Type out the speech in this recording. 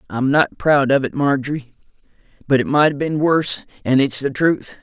I'm not proud of it, Marjorie, but it might have been worse, and it's the truth.